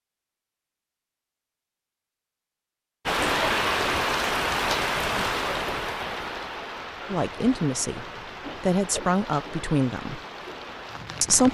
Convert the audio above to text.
like intimacy that had sprung up between them.